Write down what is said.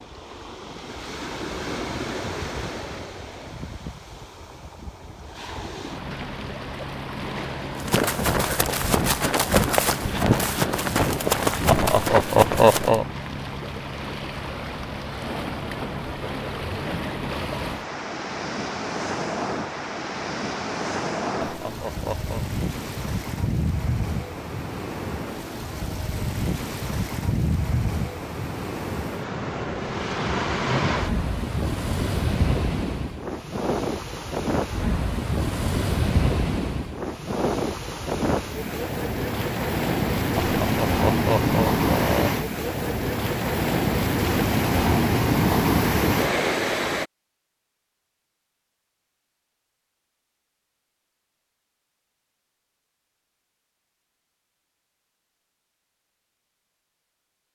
(no speech)